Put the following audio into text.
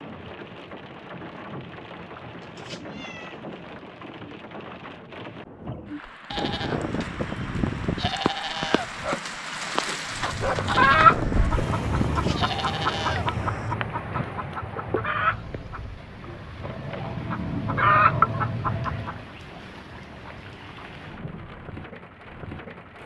(no speech)